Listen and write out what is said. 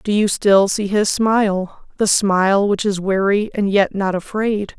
Do you still see his smile, the smile which is wary and yet not afraid?